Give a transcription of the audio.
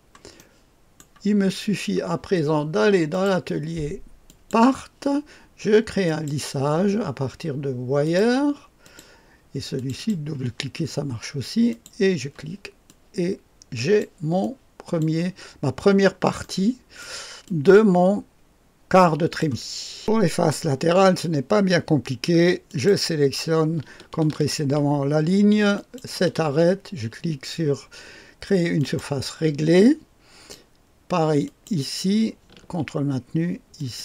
Il me suffit à présent d'aller dans l'atelier Part, je crée un lissage à partir de Wire, et celui-ci, double-cliquer, ça marche aussi, et je clique, et j'ai ma première partie de mon quart de trémie. Pour les faces latérales, ce n'est pas bien compliqué, je sélectionne comme précédemment la ligne, cette arête, je clique sur créer une surface réglée, pareil ici, contrôle maintenu, ici.